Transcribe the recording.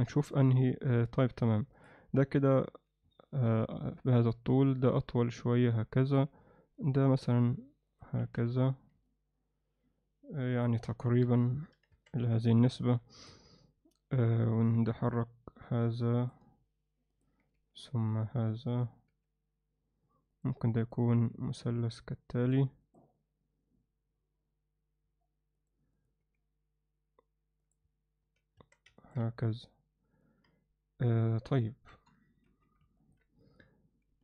نشوف انهي طيب تمام. ده كده بهذا الطول، ده اطول شوية هكذا، ده مثلا هكذا، يعني تقريبا لهذه النسبة. ونحرك هذا ثم هذا، ممكن ده يكون مثلث كالتالي. هكذا. طيب